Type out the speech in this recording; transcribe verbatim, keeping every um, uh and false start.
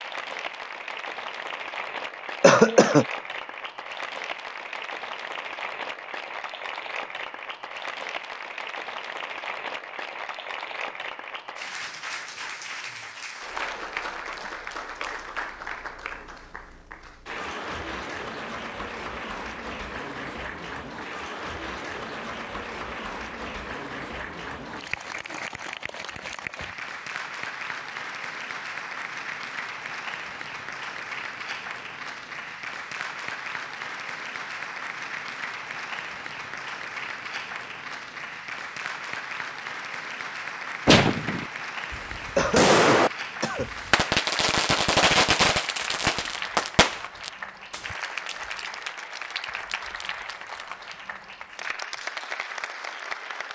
(no speech)